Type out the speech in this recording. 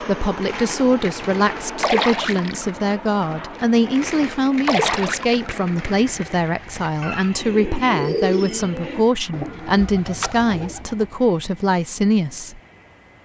The public disorders relaxed the vigilance of their guard, and they easily found means to escape from the place of their exile and to repair, though with some precaution, and in disguise, to the court of Licinius.